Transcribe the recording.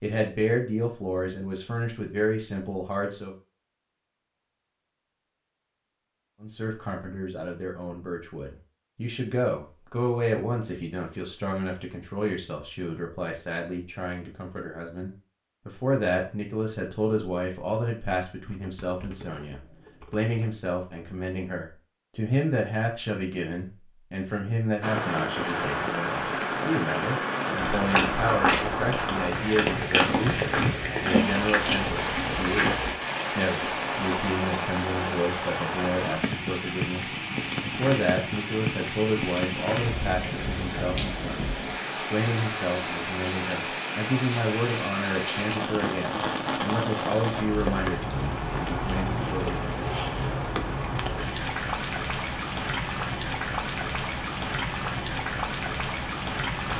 It had bare deal floors and was furnished with very simple, hard sofa served carpenters out of their own birch wood. "You should go away at once if you don't feel strong enough to control yourself," she would reply sadly, trying to comfort her husband. Before that, Nicholas had told his wife all that had passed between himself and Sónya, blaming himself and commending her. "To him that hath shall be given, and from him that hath not shall be taken away." You remember, Napoleon's power suppressed the ideas of the Revolution and a general temperance of the age. "Never," he repeated in a trembling voice like a boy asking for forgiveness. Before that, Nicholas had told his wife all that had passed between himself and Sónya, blaming himself and commending her. "I give you my word of honor at Chanticleer again, and let this always be a reminder to you," he pointed to the broken window.